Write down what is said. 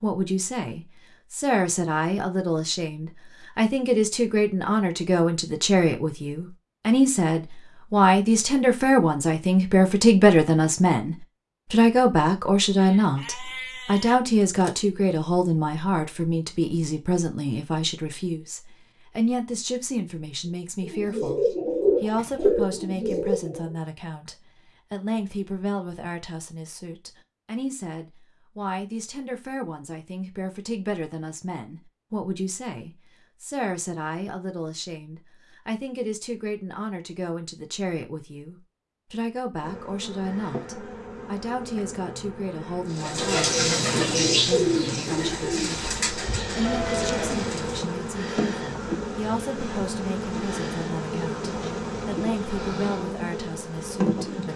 What would you say? Sir, said I, a little ashamed, I think it is too great an honour to go into the chariot with you. And he said, Why, these tender fair ones, I think, bear fatigue better than us men. Should I go back, or should I not? I doubt he has got too great a hold in my heart for me to be easy presently if I should refuse. And yet this gypsy information makes me fearful. He also proposed to make him presents on that account. At length he prevailed with Artas in his suit, and he said, Why, these tender fair ones, I think, bear fatigue better than us men. What would you say? Sir, said I, a little ashamed, I think it is too great an honour to go into the chariot with you. Should I go back, or should I not? I doubt he has got too great a hold in my heart for me to be presently if I should refuse. And yet this gypsy information makes me fearful. He also proposed to make him presents on that account. At length he prevailed with Artas in his suit,